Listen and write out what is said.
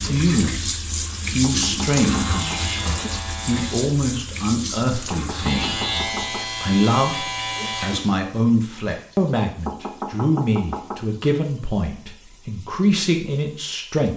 You strange, you almost unearthly thing, I love as my own flesh. The magnet drew me to a given point, increasing in its strength